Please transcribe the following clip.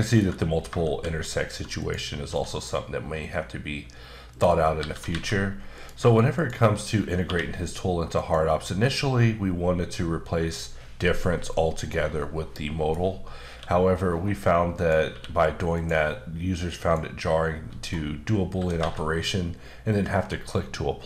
I see that the multiple intersect situation is also something that may have to be thought out in the future. So whenever it comes to integrating his tool into hard ops, initially we wanted to replace difference altogether with the modal. However, we found that by doing that, users found it jarring to do a Boolean operation and then have to click to apply.